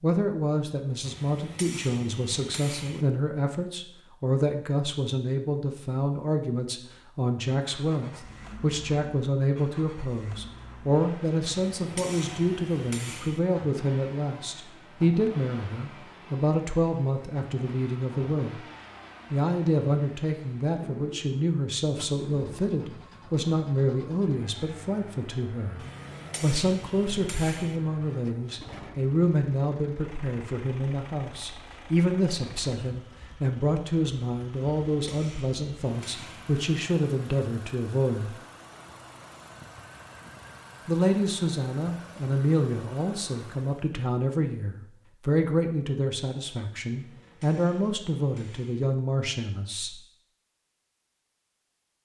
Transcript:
Whether it was that Mrs. Montacute Jones was successful in her efforts, or that Gus was enabled to found arguments on Jack's wealth, which Jack was unable to oppose, or that a sense of what was due to the lady prevailed with him at last, he did marry her about a 12-month after the reading of the will. The idea of undertaking that for which she knew herself so ill-fitted was not merely odious, but frightful to her. By some closer packing among the ladies, a room had now been prepared for him in the house. Even this upset him, and brought to his mind all those unpleasant thoughts which he should have endeavored to avoid. The ladies Susanna and Amelia also come up to town every year, very greatly to their satisfaction, and are most devoted to the young Marchioness.